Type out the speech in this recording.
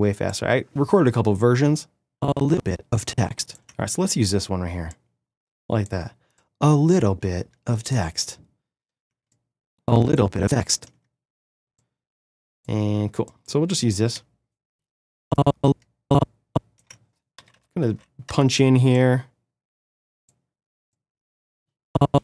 way faster. I recorded a couple of versions, a little bit of text. All right, so let's use this one right here. Like that. A little bit of text. A little bit of text. And cool. So we'll just use this. I'm going to punch in here.